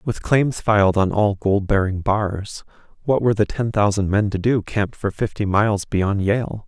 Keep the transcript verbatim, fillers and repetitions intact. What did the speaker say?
With claims filed on all gold-bearing bars, what were the ten thousand men to do camped for fifty miles beyond Yale?